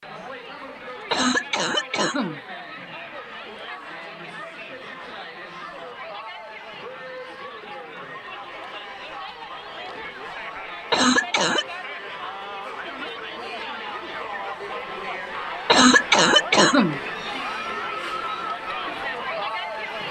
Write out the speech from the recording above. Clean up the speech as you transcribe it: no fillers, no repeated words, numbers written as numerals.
(no speech)